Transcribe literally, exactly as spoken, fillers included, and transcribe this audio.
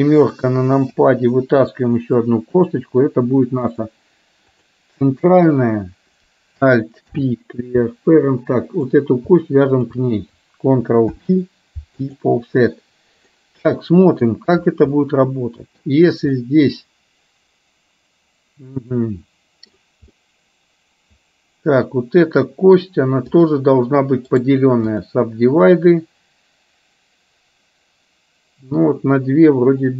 Семерка на нампаде, вытаскиваем еще одну косточку. Это будет наша центральная. Alt-P, Clear Parent. Так, вот эту кость вяжем к ней. Ctrl-P и Offset. Так, смотрим, как это будет работать. Если здесь... Угу. Так, вот эта кость, она тоже должна быть поделенная. Subdivide. Ну вот на две вроде